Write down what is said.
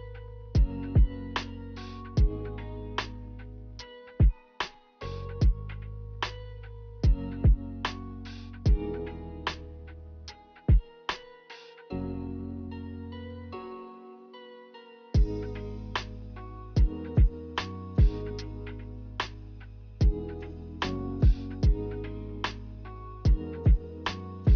(no speech)